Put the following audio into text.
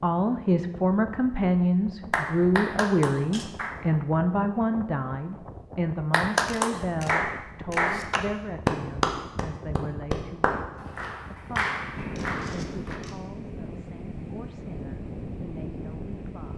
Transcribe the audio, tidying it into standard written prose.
All his former companions grew aweary, and one by one died, and the monastery bell tolled their requiem as they were laid to rest. The father, as to the call of saint or sinner, he made no reply.